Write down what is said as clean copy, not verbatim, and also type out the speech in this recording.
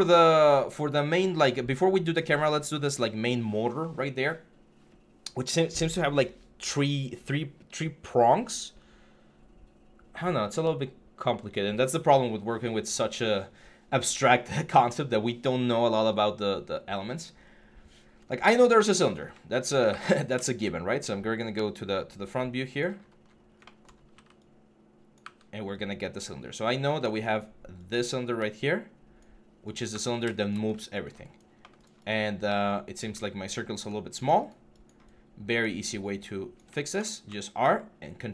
For the main, like, before we do the camera, let's do this like main motor right there, which seems to have like three prongs. I don't know, it's a little bit complicated, and that's the problem with working with such a abstract concept that we don't know a lot about the elements. Like, I know there's a cylinder, that's a given, right? So I'm gonna go to the front view here, and we're gonna get the cylinder. So I know that we have this cylinder right here, which is the cylinder that moves everything. And it seems like my circle's a little bit small. Very easy way to fix this, just R and Control.